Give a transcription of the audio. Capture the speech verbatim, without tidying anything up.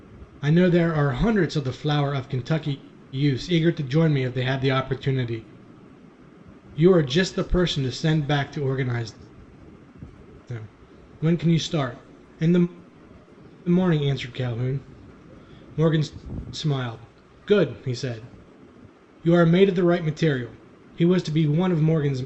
I know there are hundreds of the flower of Kentucky youths eager to join me if they had the opportunity. You are just the person to send back to organize them. When can you start? In the morning, answered Calhoun. Morgan smiled. Good, he said. You are made of the right material. He was to be one of Morgan's